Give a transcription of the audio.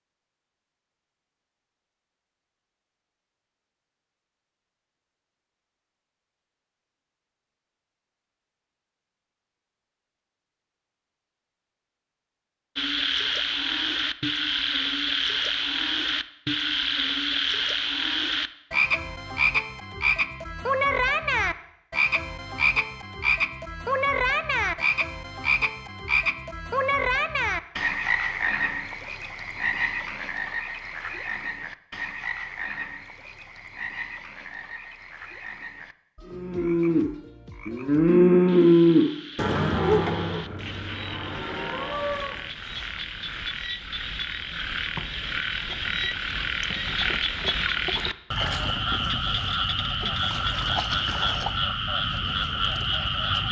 (no speech)